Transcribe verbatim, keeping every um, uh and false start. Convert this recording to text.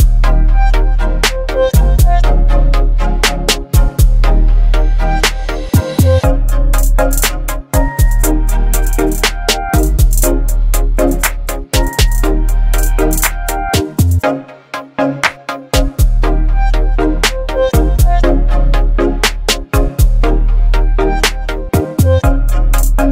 (no speech)